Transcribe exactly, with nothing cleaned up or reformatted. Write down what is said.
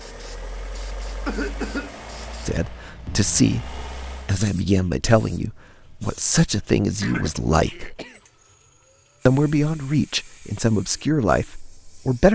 said, to see, as I began by telling you, what such a thing as you was like. Somewhere beyond reach, in some obscure life, or better